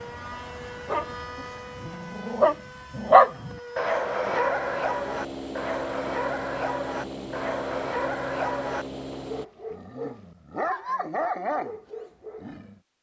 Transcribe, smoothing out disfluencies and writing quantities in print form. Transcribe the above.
(no speech)